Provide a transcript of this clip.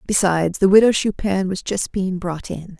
Besides, the widow Chupin was just being brought in.